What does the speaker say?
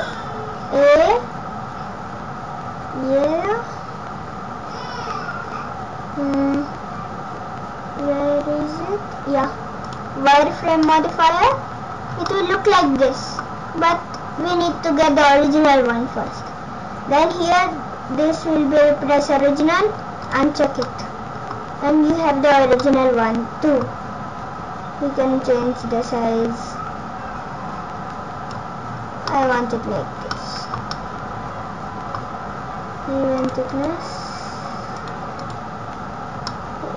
et here where is it? Yeah, wireframe modifier. It will look like this, but we need to get the original one first. Then here this will be press original and check it, and you have the original one too. You can change the size. I want it like this. Even thickness.